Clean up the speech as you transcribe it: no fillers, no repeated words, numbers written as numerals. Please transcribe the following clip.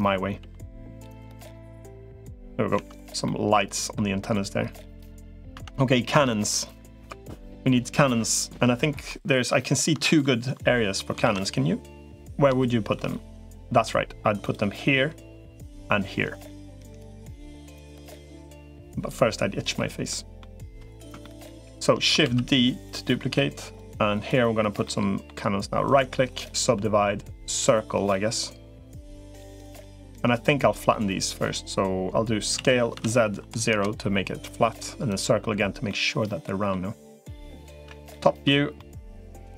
my way. There we go. Some lights on the antennas there. Okay, cannons. We need cannons, and I think I can see 2 good areas for cannons. Can you? Where would you put them? That's right. I'd put them here and here. But first I'd itch my face. So Shift D to duplicate. And here we're going to put some cannons now. Right click, subdivide, circle, I guess. And I think I'll flatten these first. So I'll do scale Z0 to make it flat, and then circle again to make sure that they're round now. Top view.